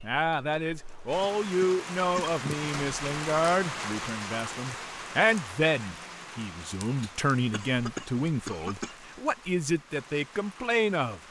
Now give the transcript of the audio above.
Ah, that is all you know of me, Miss Lingard, returned Bascom. And then, he resumed, turning again to Wingfold, what is it that they complain of?